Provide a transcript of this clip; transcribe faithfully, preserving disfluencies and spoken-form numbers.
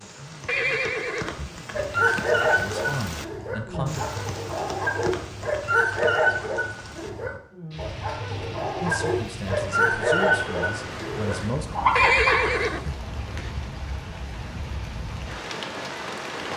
And complicated. In circumstances, it preserves for us what is most